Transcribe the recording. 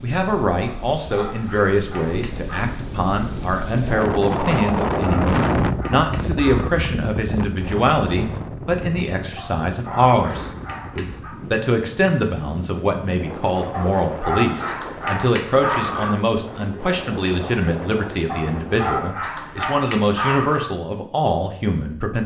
We have a right also in various ways to act upon our unfavorable opinion of anyone, not to the oppression of his individuality, but in the exercise of ours, that to extend the bounds of what may be called moral police until it encroaches on the most unquestionably legitimate liberty of the individual is one of the most universal of all human propensities.